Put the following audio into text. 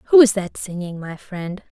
Who is that singing, my friend?